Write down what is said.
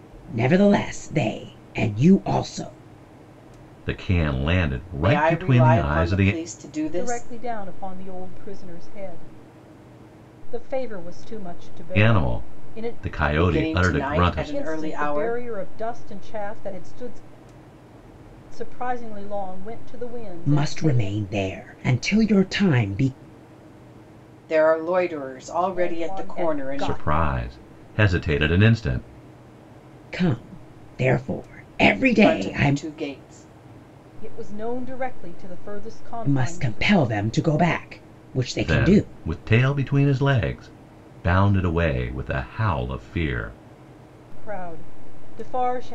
Nevertheless, they, and you also. The can landed right between the eyes of the police to do this? Directly down upon the old prisoner's head. The favor was too much to bear. Animal. The coyote uttered a grunt at an early hour. The barrier of dust and chaff that had stood surprisingly long went to the wind. Must remain there until your time be. There are loiterers already at the corner and surprise. Hesitated an instant. Come, therefore, every day I'm 2 gates. It was known directly to the furthest confines. Must compel them to go back, which they can do. With tail between his legs, bounded away with a howl of fear. Proud, Defarge